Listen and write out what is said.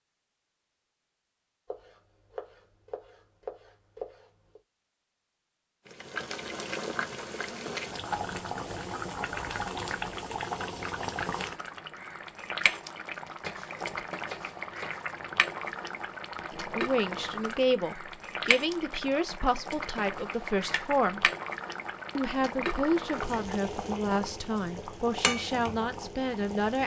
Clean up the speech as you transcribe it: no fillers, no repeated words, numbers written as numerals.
Arranged on a gable, giving the purest possible type of the first form. You have imposed upon her for the last time, for she shall not spend another